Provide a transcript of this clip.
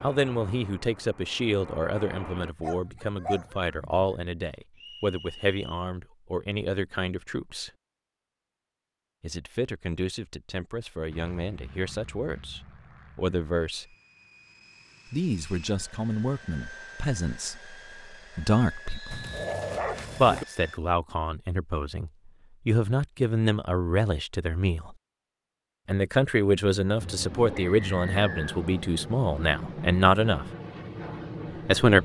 How then will he who takes up a shield or other implement of war become a good fighter all in a day, whether with heavy armed or any other kind of troops? Is it fit or conducive to temperance for a young man to hear such words? Or the verse, "These were just common workmen, peasants, dark people." "But," said Glaucon, interposing, "you have not given them a relish to their meal. And the country which was enough to support the original inhabitants will be too small now, and not enough. As when our